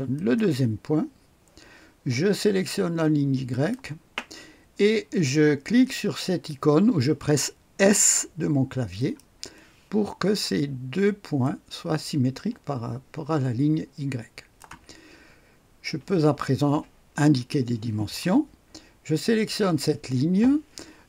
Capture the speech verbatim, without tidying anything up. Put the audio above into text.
Le deuxième point, je sélectionne la ligne Y et je clique sur cette icône où je presse S de mon clavier pour que ces deux points soient symétriques par rapport à la ligne Y. Je peux à présent indiquer des dimensions. Je sélectionne cette ligne,